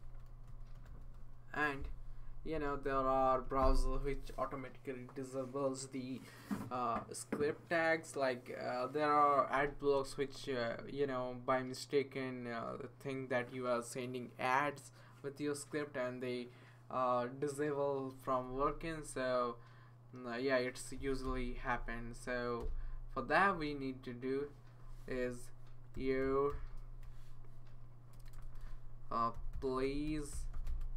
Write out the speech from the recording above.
And there are browsers which automatically disables the script tags. Like there are ad blocks which by mistaken think that you are sending ads with your script, and they disable from working. So yeah, it's usually happens. So for that, we need to do is your please